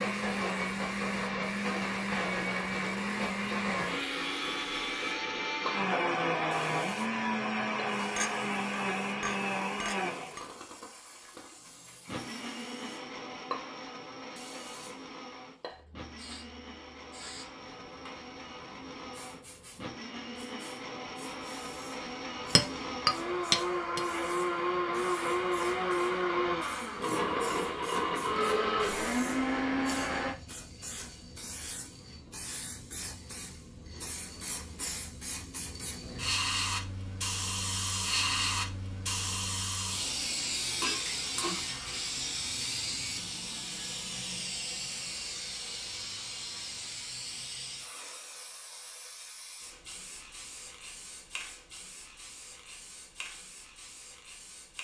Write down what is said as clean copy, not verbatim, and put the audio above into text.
(no speech)